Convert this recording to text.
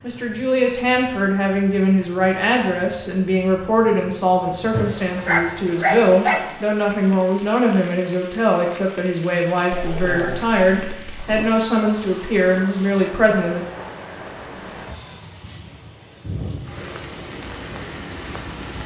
Mr. Julius Hanford, having given his right address, and being reported in solvent circumstances to his bill, though nothing more was known of him at his hotel except that his way of life was very retired, had no summons to appear, and was merely present in the